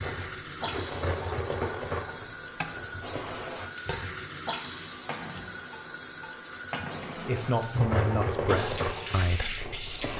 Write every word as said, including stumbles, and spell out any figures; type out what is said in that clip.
If not from my love's breath, I'd